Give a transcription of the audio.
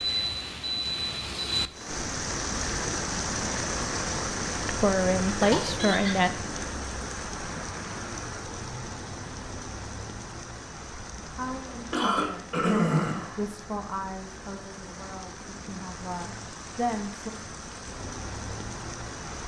We're in place, we're in that. How wistful eyes over the world if you have love. Then